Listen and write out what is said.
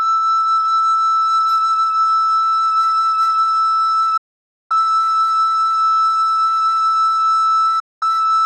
(no speech)